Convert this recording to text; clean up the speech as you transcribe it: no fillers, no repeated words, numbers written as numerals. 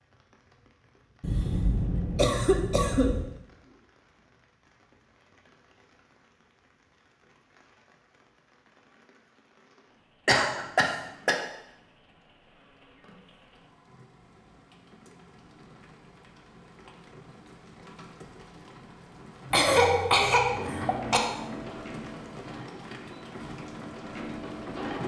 (no speech)